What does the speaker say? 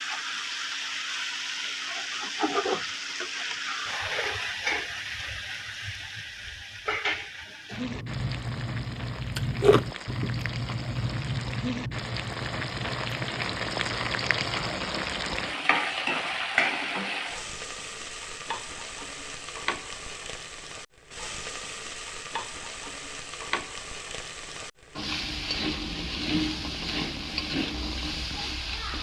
(no speech)